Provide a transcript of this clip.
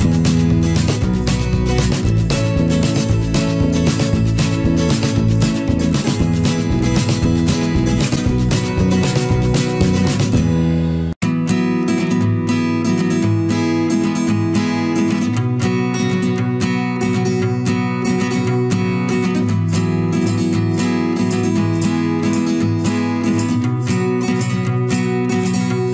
(no speech)